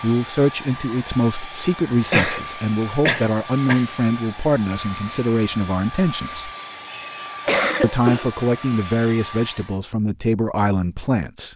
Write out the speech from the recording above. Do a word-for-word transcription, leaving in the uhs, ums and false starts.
We will search into its most secret recesses, and will hope that our unknown friend will pardon us in consideration of our intentions. The time for collecting the various vegetables from the Tabor Island plants.